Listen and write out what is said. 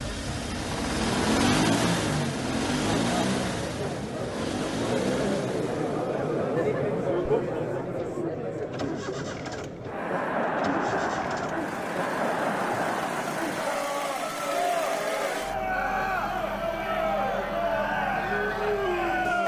(no speech)